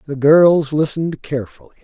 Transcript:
The girls listened carefully.